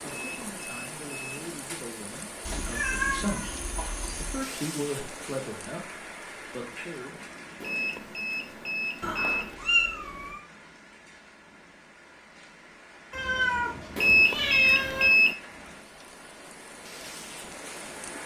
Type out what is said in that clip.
First, we were clever enough, but two.